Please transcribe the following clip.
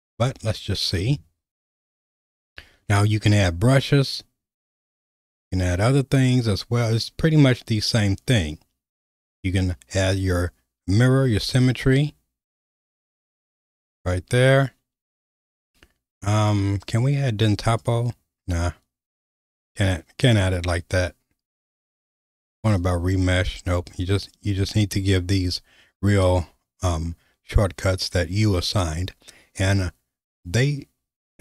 but let's just see. Now you can add brushes. You can add other things as well. It's pretty much the same thing. You can add your mirror, your symmetry right there. Can we add Dentapo? Nah, can't add it like that. What about remesh? Nope. You just need to give these real shortcuts that you assigned, and they